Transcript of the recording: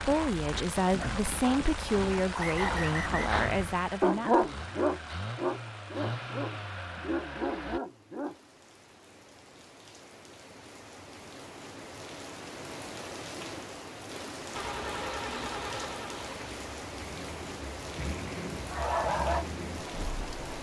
Foliage is of the same peculiar gray-green color as that of the nettle.